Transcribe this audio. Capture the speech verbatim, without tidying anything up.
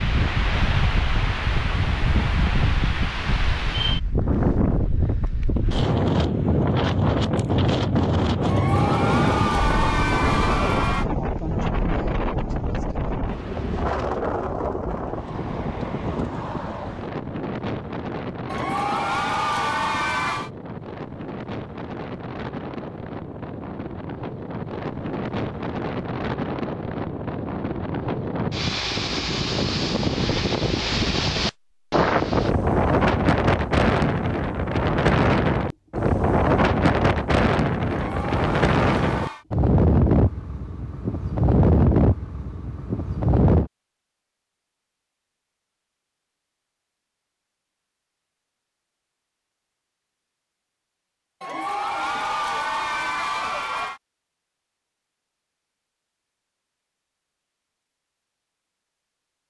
(no speech)